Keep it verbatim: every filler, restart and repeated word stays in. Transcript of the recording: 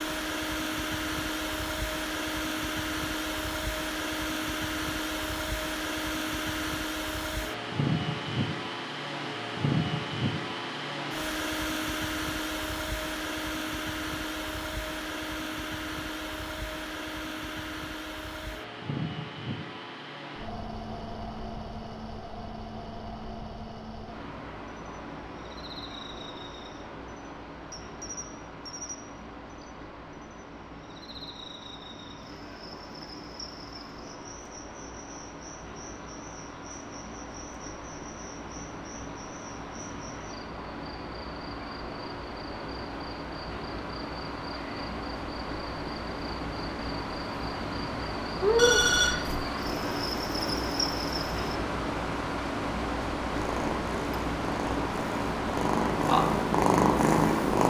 (no speech)